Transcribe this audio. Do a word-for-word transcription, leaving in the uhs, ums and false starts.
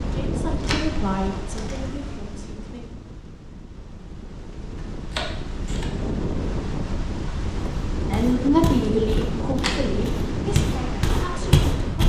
James had to reply that something had been clumsy with me. And nag-usually, hopefully,